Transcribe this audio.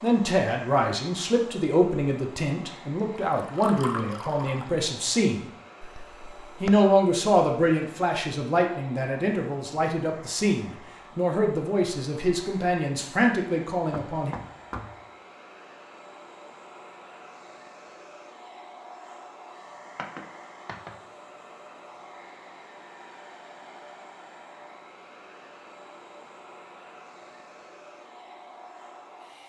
Then Tad, rising, slipped to the opening of the tent and looked out wonderingly upon the impressive scene. He no longer saw the brilliant flashes of lightning that at intervals lighted up the scene, nor heard the voices of his companions frantically calling upon him.